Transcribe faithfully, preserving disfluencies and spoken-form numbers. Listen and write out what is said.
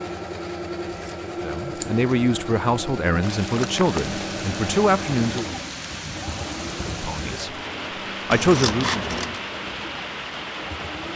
And they were used for household errands and for the children, and for two afternoons a week. Ponies. I chose a route.